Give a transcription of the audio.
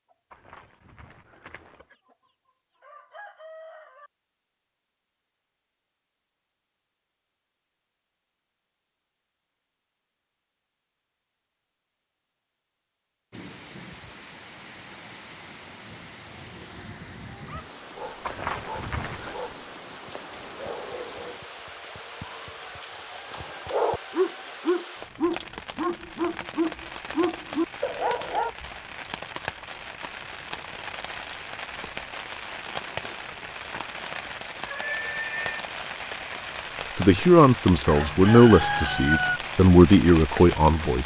For the Hurons themselves were no less deceived than were the Iroquois envoys.